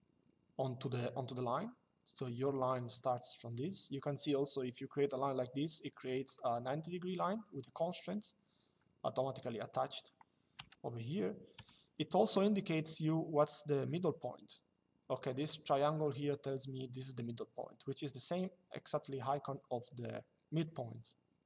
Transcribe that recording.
onto the line. So your line starts from this. You can see also if you create a line like this, it creates a 90-degree line with a constraint automatically attached over here. It also indicates you what's the middle point. Okay, this triangle here tells me this is the middle point, which is the same exactly icon of the midpoint